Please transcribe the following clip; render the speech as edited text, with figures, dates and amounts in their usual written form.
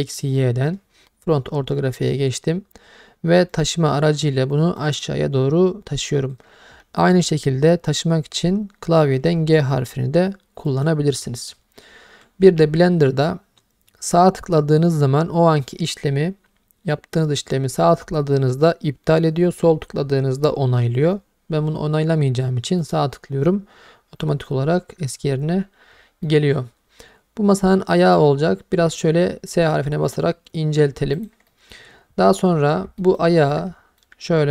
eksi y'den front ortografiye geçtim. Ve taşıma aracıyla bunu aşağıya doğru taşıyorum. Aynı şekilde taşımak için klavyeden G harfini de kullanabilirsiniz. Bir de Blender'da sağ tıkladığınız zaman o anki işlemi, yaptığınız işlemi sağ tıkladığınızda iptal ediyor, sol tıkladığınızda onaylıyor. Ben bunu onaylamayacağım için sağ tıklıyorum. Otomatik olarak eski yerine geliyor. Bu masanın ayağı olacak. Biraz şöyle S harfine basarak inceltelim. Daha sonra bu ayağı şöyle